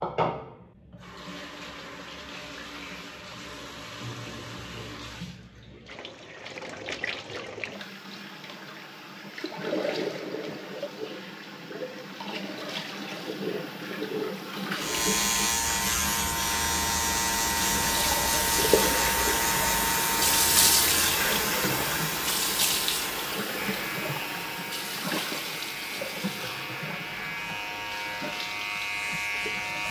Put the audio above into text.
(no speech)